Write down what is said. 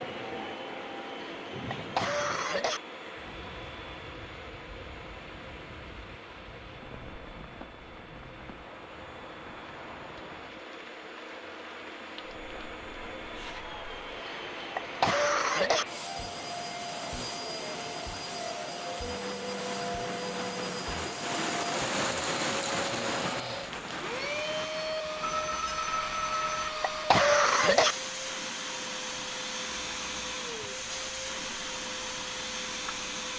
(no speech)